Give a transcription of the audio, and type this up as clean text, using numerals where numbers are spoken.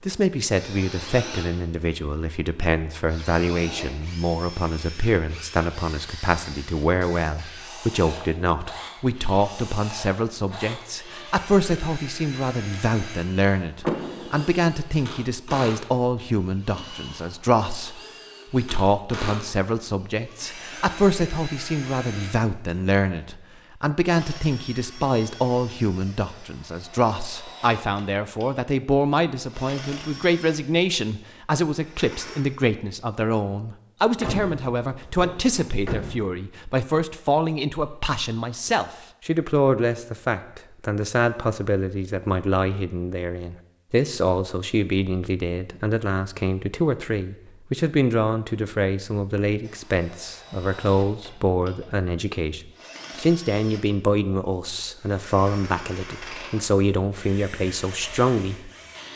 This may be said to be the effect in an individual if he depends for his valuation more upon his appearance than upon his capacity to wear well, which Oak did not. We talked upon several subjects. At first I thought he seemed rather devout than learned, and began to think he despised all human doctrines as dross. We talked upon several subjects. At first I thought he seemed rather devout than learned, and began to think he despised all human doctrines as dross. I found therefore that they bore my disappointment with great resignation, as it was eclipsed in the greatness of their own. I was determined, however, to anticipate their fury by first falling into a passion myself. She deplored less the fact than the sad possibilities that might lie hidden therein. This also she obediently did, and at last came to 2 or 3, which had been drawn to defray some of the late expense of her clothes, board, and education. Since then you've been biding with us, and have fallen back a little, and so you don't feel your place so strongly.